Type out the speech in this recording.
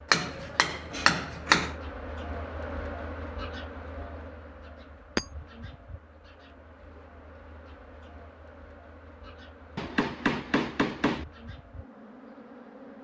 (no speech)